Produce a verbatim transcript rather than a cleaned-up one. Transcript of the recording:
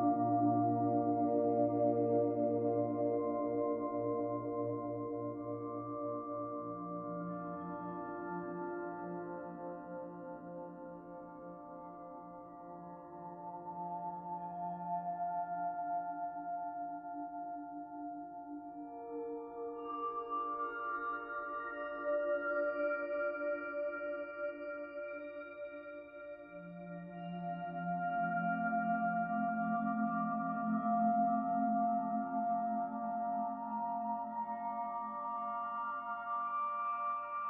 (no speech)